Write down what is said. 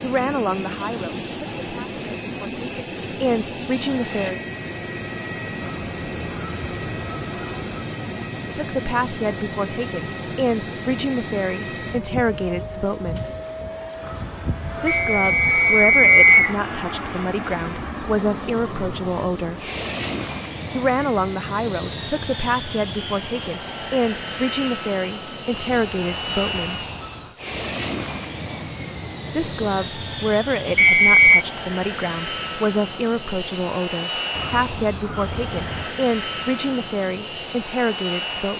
He ran along the high road, took the path he had before taken, and, reaching the ferry, interrogated the boatman. This glove, wherever it had not touched the muddy ground, was of irreproachable odor. He ran along the high road, took the path he had before taken, and, reaching the ferry, interrogated the boatman. This glove, wherever it had not touched the muddy ground, was of irreproachable odor. Path he had before taken, and, reaching the ferry, interrogated the boatman.